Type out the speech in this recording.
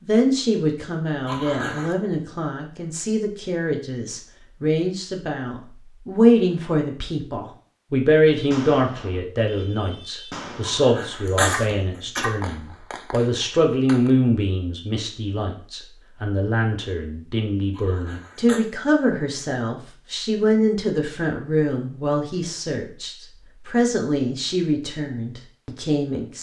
Then she would come out at 11 o'clock and see the carriages ranged about, waiting for the people. We buried him darkly at dead of night, the sods with our bayonets turning, by the struggling moonbeams' misty light, and the lantern dimly burning. To recover herself, she went into the front room while he searched. Presently she returned, became